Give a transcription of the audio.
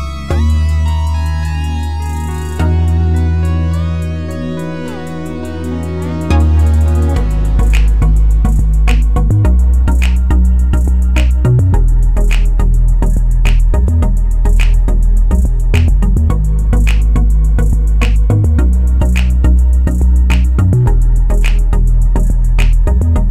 (no speech)